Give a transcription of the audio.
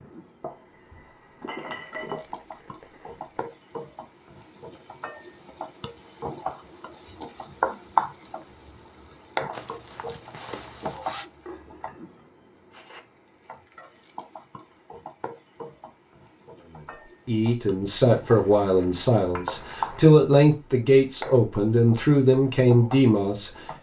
Eat and sat for a while in silence, till at length the gates opened, and through them came Demas,